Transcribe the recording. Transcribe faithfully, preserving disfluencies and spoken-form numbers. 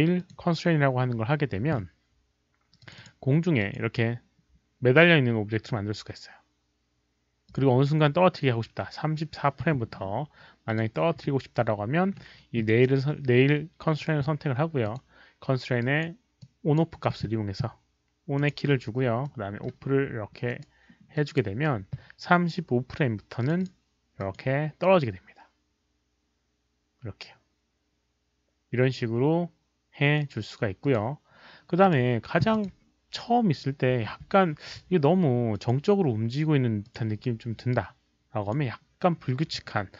constraint이라고 하는 걸 하게 되면 공중에 이렇게 매달려 있는 오브젝트를 만들 수가 있어요. 그리고 어느 순간 떨어뜨리게 하고 싶다. 삼십사 프레임부터 만약에 떨어뜨리고 싶다라고 하면 이 네일을, 네일 constraint을 선택을 하고요. constraint의 on-off 값을 이용해서 on의 키를 주고요. 그 다음에 off를 이렇게 해주게 되면 삼십오 프레임부터는 이렇게 떨어지게 됩니다. 이렇게요. 이런 식으로 해줄 수가 있고요. 그 다음에 가장 처음 있을 때 약간 이게 너무 정적으로 움직이고 있는 듯한 느낌이 좀 든다 라고 하면 약간 불규칙한